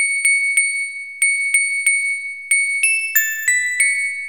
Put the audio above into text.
(no speech)